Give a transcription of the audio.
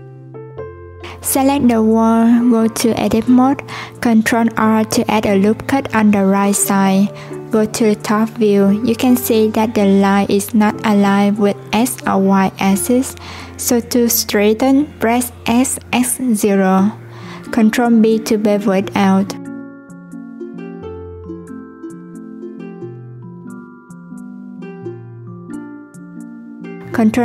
Select the wall, go to Edit Mode, Ctrl-R to add a loop cut on the right side. Go to the top view. You can see that the line is not aligned with X or Y axis. So to straighten, press X0. Ctrl-B to bevel it out. Ctrl